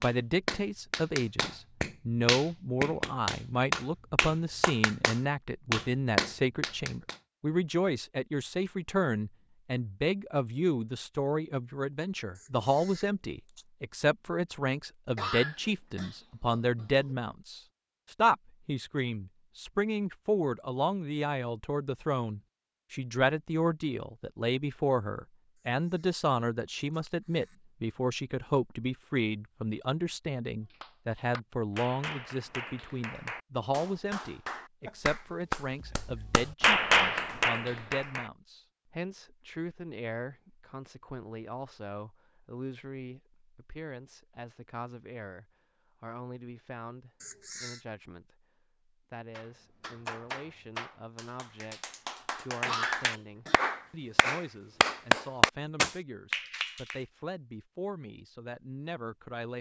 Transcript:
by the dictates of ages, no mortal eye might look upon the scene enacted within that sacred chamber. We rejoice at your safe return, and beg of you the story of your adventure. The hall was empty, except for its ranks of dead chieftains upon their dead mounts. "Stop!" he screamed, springing forward along the aisle toward the throne. She dreaded the ordeal that lay before her, and the dishonor that she must admit before she could hope to be freed from the understanding that had for long existed between them. The hall was empty, except for its ranks of dead chieftains upon their dead mounts. Hence, truth and error, consequently also, illusory appearance as the cause of error, are only to be found in the judgment, that is, in the relation of an object to our understanding. Hideous noises, and saw phantom figures, but they fled before me, so that never could I lay